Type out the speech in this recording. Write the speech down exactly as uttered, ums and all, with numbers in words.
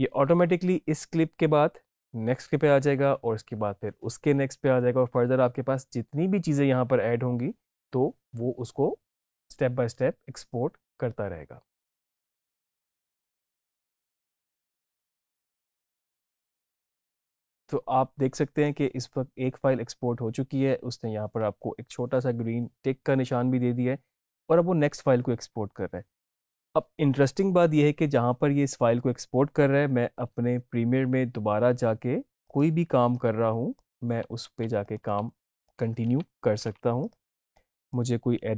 ये ऑटोमेटिकली इस क्लिप के बाद नेक्स्ट क्लिप पे आ जाएगा और इसके बाद फिर उसके नेक्स्ट पे आ जाएगा और फर्दर आपके पास जितनी भी चीज़ें यहाँ पर ऐड होंगी तो वो उसको स्टेप बाय स्टेप एक्सपोर्ट करता रहेगा। तो आप देख सकते हैं कि इस वक्त एक फ़ाइल एक्सपोर्ट हो चुकी है, उसने यहाँ पर आपको एक छोटा सा ग्रीन टिक का निशान भी दे दिया है और अब वो नेक्स्ट फ़ाइल को एक्सपोर्ट कर रहा है। अब इंटरेस्टिंग बात यह है कि जहाँ पर ये इस फाइल को एक्सपोर्ट कर रहा है, मैं अपने प्रीमियर में दोबारा जाके कोई भी काम कर रहा हूँ मैं उस पे जाके काम कंटिन्यू कर सकता हूँ। मुझे कोई